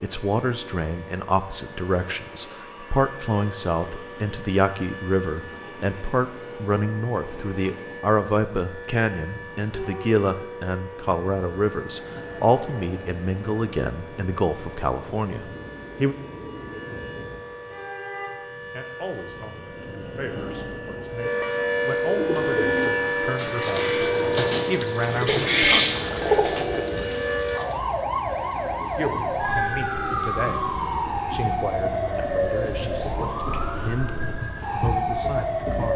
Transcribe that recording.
Its waters drain in opposite directions, part flowing south into the Yaqui River and part running north through the Aravaipa Cañon into the Gila and Colorado rivers, all to meet and mingle again in the Gulf of California. And always offering to do favors for his neighbors. When old Mother Nature turned her back, and even ran out his tongue, his face was "You and me today?" she inquired a minute later as she slipped in over the side of the car.